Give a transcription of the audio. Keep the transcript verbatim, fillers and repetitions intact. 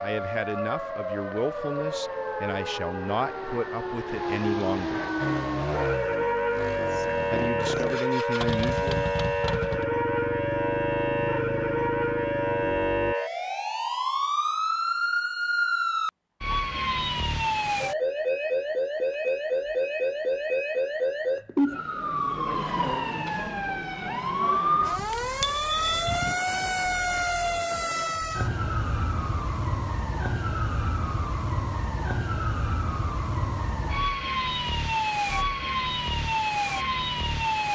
I have had enough of your willfulness, and I shall not put up with it any longer. Have you discovered anything unusual?